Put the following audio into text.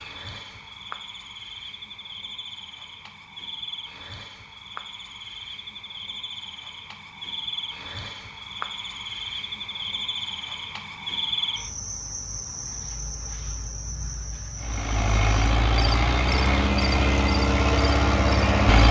(no speech)